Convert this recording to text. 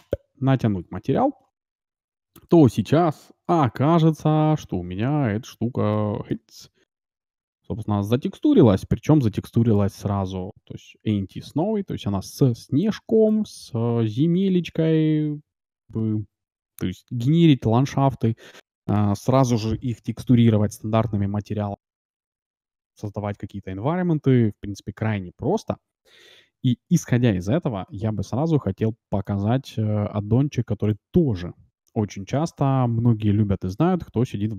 натянуть материал, то сейчас окажется, что у меня эта штука, собственно, затекстурилась, причем затекстурилась сразу, то есть Энти с новой, то есть она с снежком, с земелечкой, то есть генерить ландшафты, сразу же их текстурировать стандартными материалами, создавать какие-то environment'ы, в принципе, крайне просто. И исходя из этого, я бы сразу хотел показать аддончик, который тоже очень часто многие любят и знают, кто сидит в